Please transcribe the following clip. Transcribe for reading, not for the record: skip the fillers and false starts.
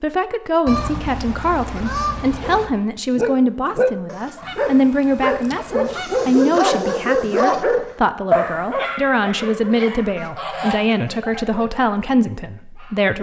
But if I could go and see Captain Carleton and tell him that she was going to Boston with us, and then bring her back a message, I know she'd be happier," thought the little girl. Later on she was admitted to bail, and Diana took her to the hotel in Kensington, there to